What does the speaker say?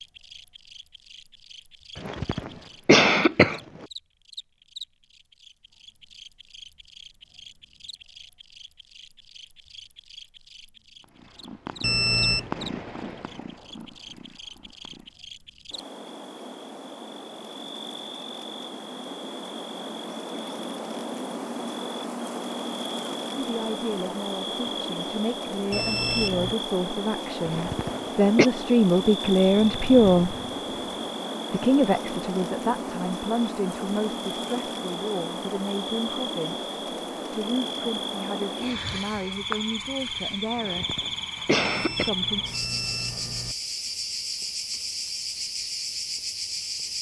The ideal of moral teaching to make clear and pure the source of action. Then the stream will be clear and pure. The King of Exeter was at that time plunged into a most distressful war with a neighbouring province, to whose prince he had refused to marry his only daughter and heiress. Something